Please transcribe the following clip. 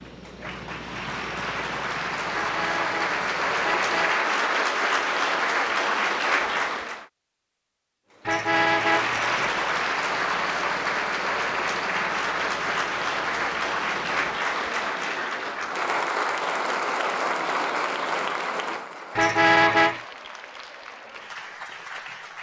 (no speech)